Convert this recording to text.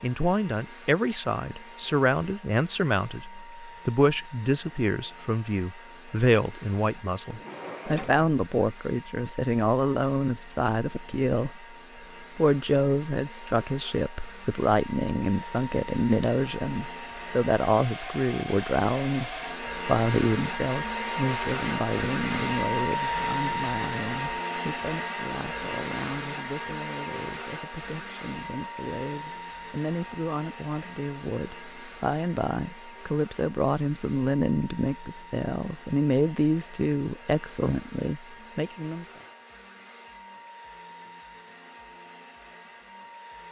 Entwined on every side, surrounded and surmounted, the bush disappears from view, veiled in white muslin. I found the poor creature sitting all alone astride of a keel. Poor Jove had struck his ship with lightning and sunk it in mid-ocean, so that all his crew were drowned, while he himself was driven by wind and wave on my island. He fenced the rock all around with wicker as a protection against the waves, and then he threw on a quantity of wood. By and by, Calypso brought him some linen to make the sails, and he made these too excellently, making them